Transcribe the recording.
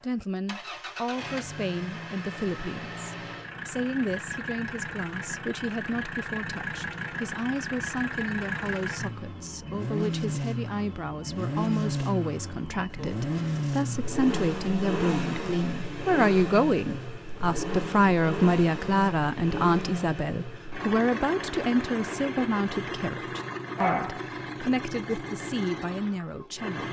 Gentlemen, all for Spain and the Philippines. Saying this, he drained his glass, which he had not before touched. His eyes were sunken in their hollow sockets, over which his heavy eyebrows were almost always contracted, thus accentuating their brilliant gleam. "Where are you going?" asked the friar of Maria Clara and Aunt Isabel, who were about to enter a silver-mounted carriage, connected with the sea by a narrow channel.